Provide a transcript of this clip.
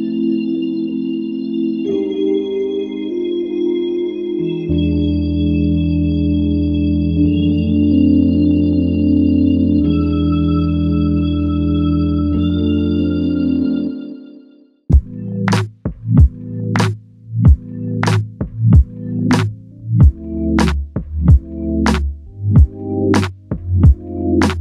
(no speech)